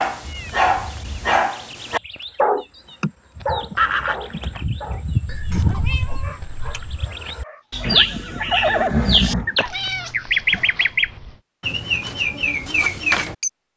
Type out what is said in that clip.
(no speech)